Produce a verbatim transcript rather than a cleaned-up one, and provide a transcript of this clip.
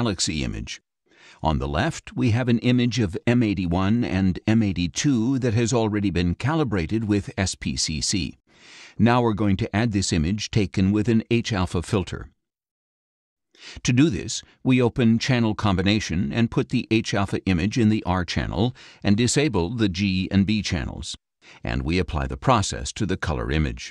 galaxy image. On the left, we have an image of M eighty-one and M eighty-two that has already been calibrated with S P C C. Now we're going to add this image taken with an H alpha filter. To do this, we open Channel Combination and put the H alpha image in the R channel and disable the G and B channels. And we apply the process to the color image.